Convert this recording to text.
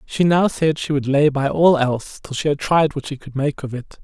She now said she would lay by all else till she had tried what she could make of it.